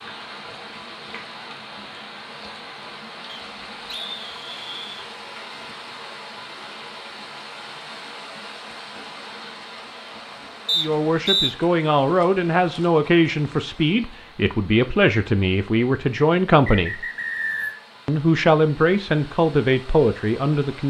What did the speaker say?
Your worship is going all road and has no occasion for speed. It would be a pleasure to me if we were to join company. Who shall embrace and cultivate poetry under the